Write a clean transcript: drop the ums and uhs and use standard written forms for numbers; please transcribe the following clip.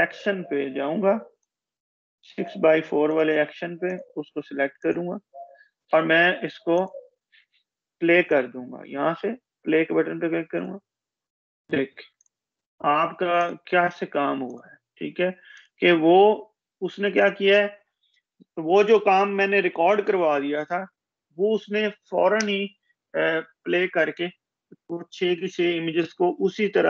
Action पे जाऊंगा, 6/4 वाले एक्शन पे उसको सिलेक्ट करूंगा और मैं इसको प्ले कर दूंगा। यहाँ से प्ले के बटन पे क्लिक करूंगा। देख आपका क्या से काम हुआ है, ठीक है, कि वो उसने क्या किया है, वो जो काम मैंने रिकॉर्ड करवा दिया था वो उसने फौरन ही प्ले करके वो 6 की 6 इमेजेस को उसी तरह